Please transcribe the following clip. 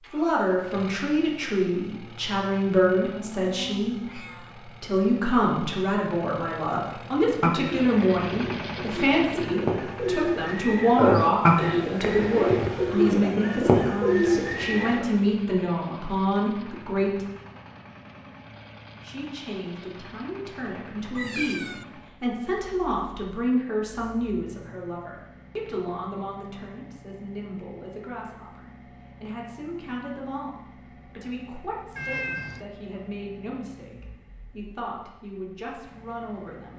"Flutter from tree to tree, chattering bird," said she, "till you come to Ratibor, my love." On this particular morning the fancy took them to wander off into the wood. These magnificent birds she went to meet the gnome upon the great. She changed a tiny turnip into a bee, and sent him off to bring her some news of her lover. He skipped along among the turnips as nimble as a grasshopper, and had soon counted them all. But to be quite certain that he had made no mistake, he thought he would just run over them